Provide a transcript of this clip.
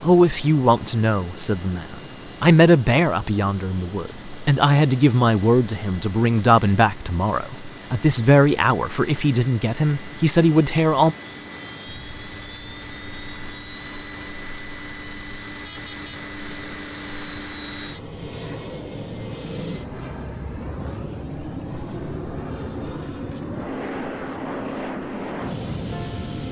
"Oh, if you want to know," said the man, "I met a bear up yonder in the wood, and I had to give my word to him to bring Dobbin back tomorrow, at this very hour, for if he didn't get him, he said he would tear all..."